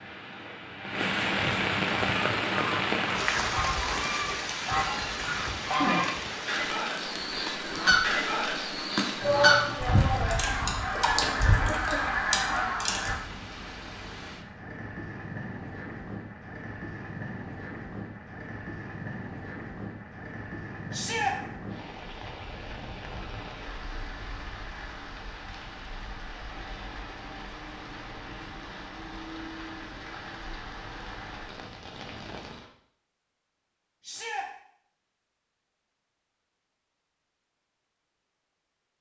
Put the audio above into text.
Shit!